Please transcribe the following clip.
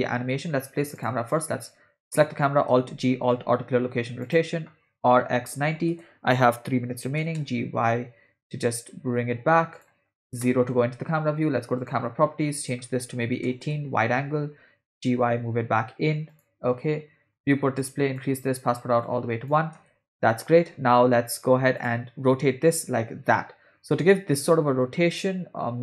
animation. Let's place the camera first. Let's select the camera, Alt G, Alt auto clear location rotation, RX 90. I have 3 minutes remaining, GY to just bring it back, 0 to go into the camera view. Let's go to the camera properties, change this to maybe 18, wide angle, GY, move it back in. Okay, viewport display, increase this, passport out all the way to 1. That's great. Now let's go ahead and rotate this like that. So to give this sort of a rotation,